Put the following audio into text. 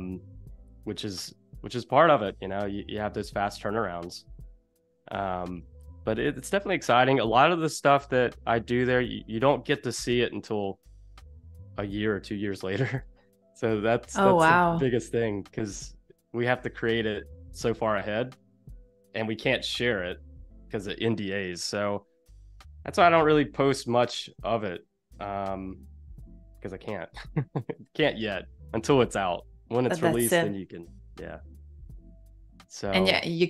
which is part of it. You know, you have those fast turnarounds. But it's definitely exciting. A lot of the stuff that I do there, you don't get to see it until a year or 2 years later. So that's the biggest thing, because we have to create it so far ahead and we can't share it because of NDAs. So that's why I don't really post much of it, because I can't yet until it's out. When it's released, then you can, So, and yeah, you